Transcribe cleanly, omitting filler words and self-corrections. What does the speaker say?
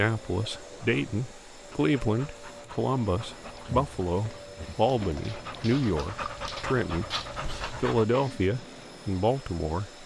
Minneapolis, Dayton, Cleveland, Columbus, Buffalo, Albany, New York, Trenton, Philadelphia, and Baltimore